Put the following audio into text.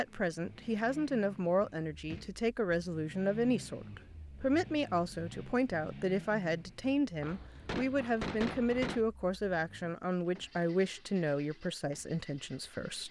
At present, he hasn't enough moral energy to take a resolution of any sort. Permit me also to point out that if I had detained him, we would have been committed to a course of action on which I wish to know your precise intentions first.